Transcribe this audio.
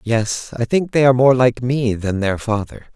Yes, I think they are more like me than their father.